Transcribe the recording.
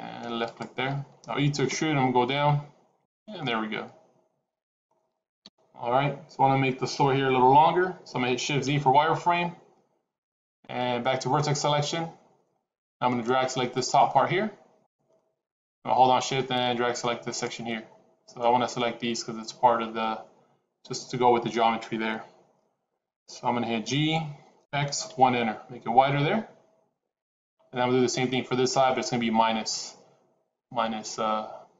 And left click there. Now E to extrude, I'm gonna go down, and there we go. All right, so I want to make the floor here a little longer, so I'm gonna hit Shift Z for wireframe, and back to vertex selection. I'm gonna drag select this top part here. I'll hold on Shift and drag select this section here. So I want to select these because it's part of the, just to go with the geometry there. So I'm gonna hit G, X, 1 enter, make it wider there. And I'm gonna do the same thing for this side, but it's gonna be minus